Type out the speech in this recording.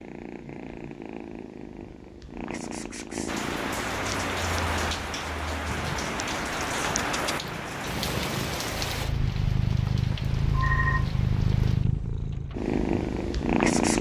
(no speech)